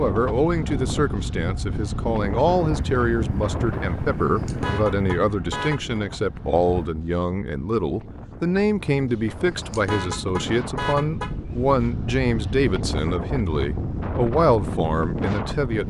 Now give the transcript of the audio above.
However, owing to the circumstance of his calling all his terriers Mustard and Pepper, without any other distinction except old and young and little, the name came to be fixed by his associates upon one James Davidson of Hindley, a wild farm in the Teviot